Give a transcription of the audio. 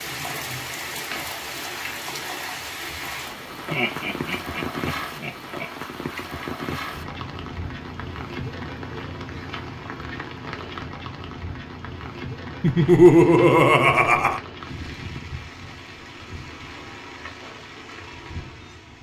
(no speech)